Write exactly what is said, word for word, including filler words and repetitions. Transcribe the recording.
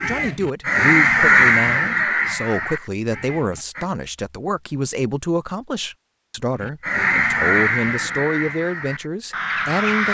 Johnny Dooit moved quickly now, so quickly that they were astonished at the work he was able to accomplish. His daughter told him the story of their adventures, adding that